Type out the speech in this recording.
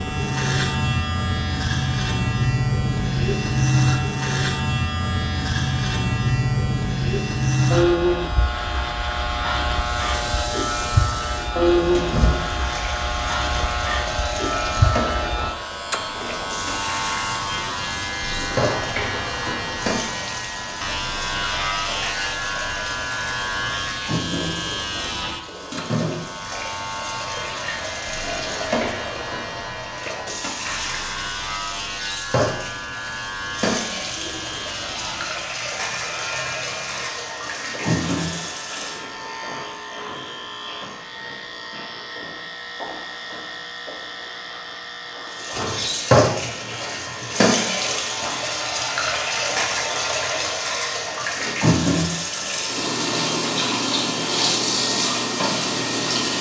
(no speech)